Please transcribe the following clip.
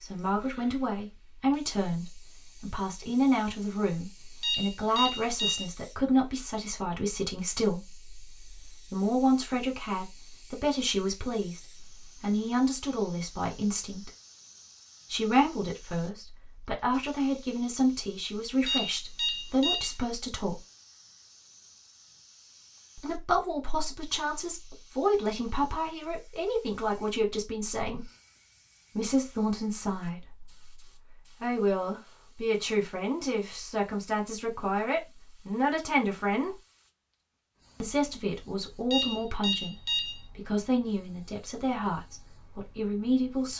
So Margaret went away and returned, and passed in and out of the room in a glad restlessness that could not be satisfied with sitting still. The more wants Frederick had, the better she was pleased, and he understood all this by instinct. She rambled at first, but after they had given her some tea she was refreshed, though not disposed to talk. And above all possible chances, avoid letting Papa hear anything like what you have just been saying. Mrs. Thornton sighed. I will be a true friend if circumstances require it, not a tender friend. The zest of it was all the more pungent, because they knew in the depths of their hearts what irremediable sorrow